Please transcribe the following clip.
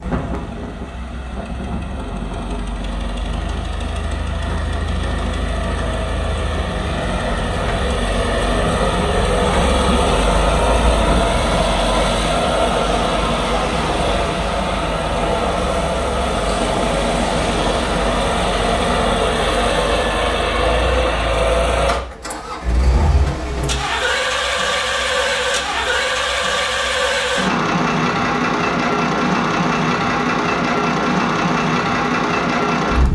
(no speech)